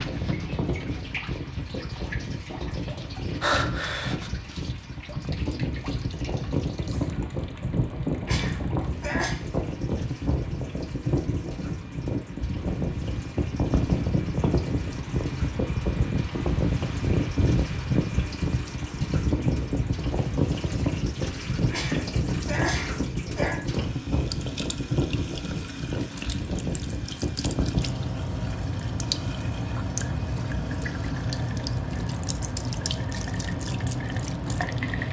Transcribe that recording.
(no speech)